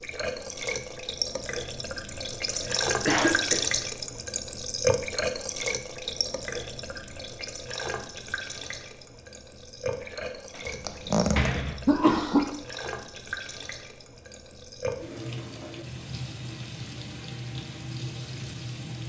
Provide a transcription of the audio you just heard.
(no speech)